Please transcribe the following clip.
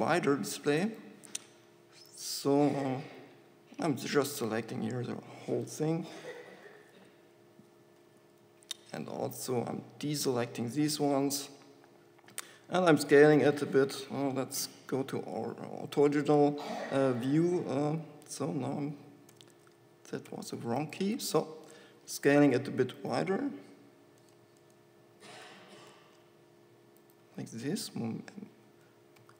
spider display. So I'm just selecting here the whole thing. And also I'm deselecting these ones. And I'm scaling it a bit. Let's go to our orthogonal view. So now that was the wrong key. So scaling it a bit wider. Like this.